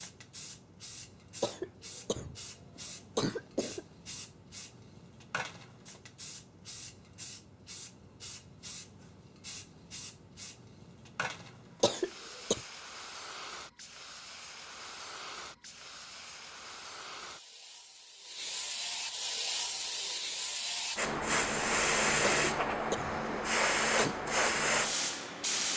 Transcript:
(no speech)